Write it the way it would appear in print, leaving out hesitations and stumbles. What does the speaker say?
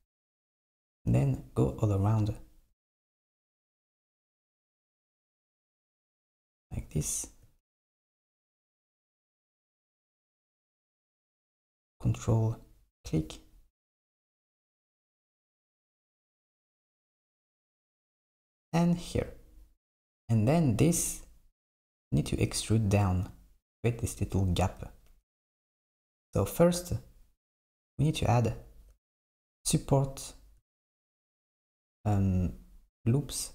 and then go all around like this. Control click. And here. And then this need to extrude down with this little gap. So first we need to add support loops